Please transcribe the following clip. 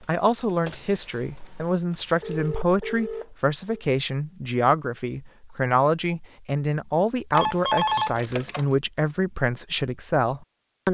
I also learned history and was instructed in poetry, versification, geography, chronology, and in all the outdoor exercises in which every prince should excel.